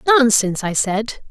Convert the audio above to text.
"Nonsense," I said.